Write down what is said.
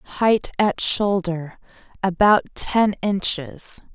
height at shoulder, about 10 inches.